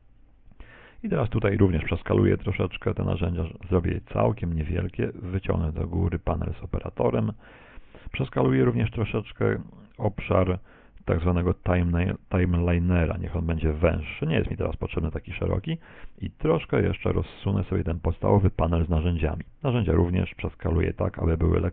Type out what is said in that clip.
I teraz tutaj również przeskaluję troszeczkę te narzędzia, zrobię je całkiem niewielkie, wyciągnę do góry panel z operatorem. Przeskaluję również troszeczkę obszar tak zwanego timelinera, niech on będzie węższy, nie jest mi teraz potrzebny taki szeroki i troszkę jeszcze rozsunę sobie ten podstawowy panel z narzędziami. Narzędzia również przeskaluję tak, aby były lekko